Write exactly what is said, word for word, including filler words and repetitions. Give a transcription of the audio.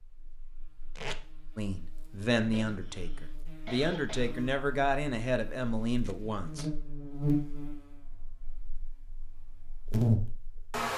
Then The Undertaker. The Undertaker never got in ahead of Emmeline but once.